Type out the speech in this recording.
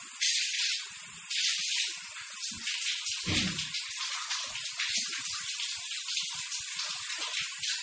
(no speech)